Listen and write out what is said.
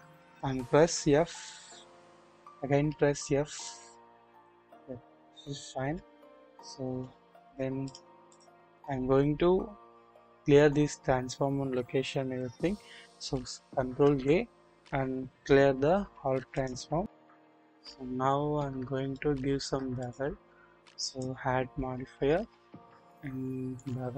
and press F, again press F. That is fine. So then I'm going to clear this transform location, everything. So Control J and clear the all transform. So now I'm going to give some bevel. So add modifier and bevel.